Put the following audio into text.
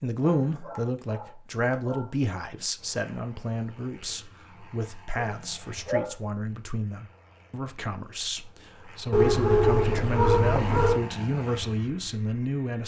In the gloom, they looked like drab little beehives set in unplanned groups, with paths for streets wandering between them. Of commerce, so recently come to tremendous value through its universal use in the new and